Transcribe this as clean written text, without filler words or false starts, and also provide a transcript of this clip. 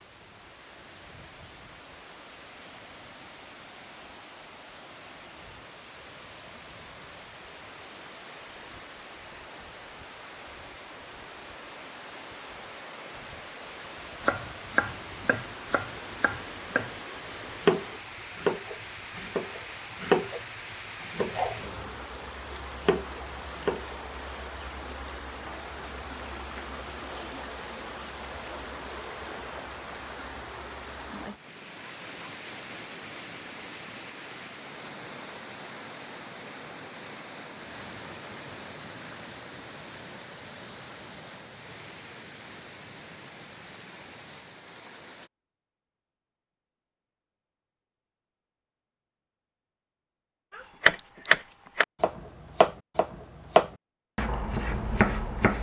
(no speech)